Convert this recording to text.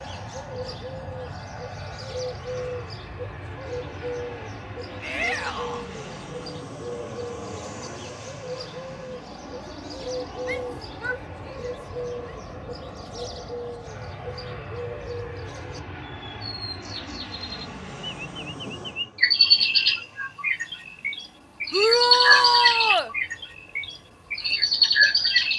(no speech)